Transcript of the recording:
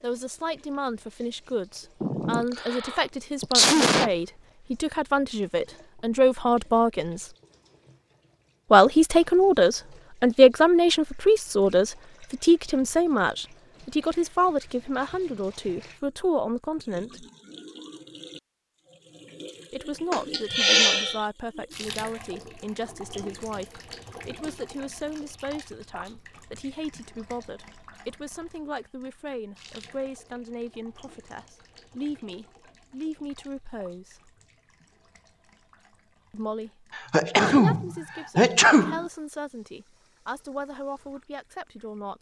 There was a slight demand for finished goods, and as it affected his branch of the trade, he took advantage of it and drove hard bargains. Well, he's taken orders, and the examination for priest's orders fatigued him so much that he got his father to give him 100 or 2 for a tour on the continent. It was not that he did not desire perfect legality in justice to his wife. It was that he was so indisposed at the time that he hated to be bothered. It was something like the refrain of Gray's Scandinavian prophetess, leave me to repose." Molly. She left Mrs. Gibson with careless uncertainty as to whether her offer would be accepted or not.